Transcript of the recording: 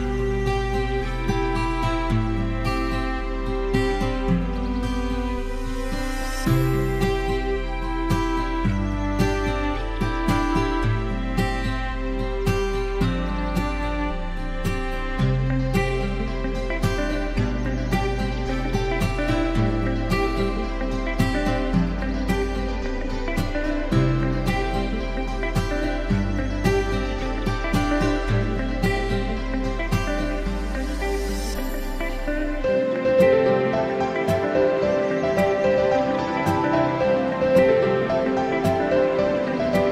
(no speech)